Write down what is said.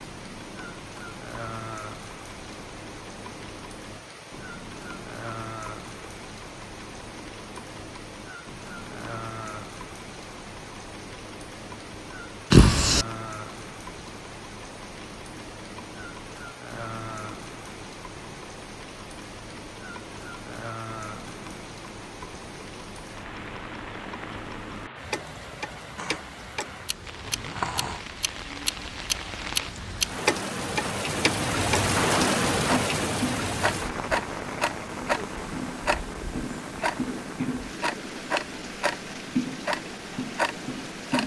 (no speech)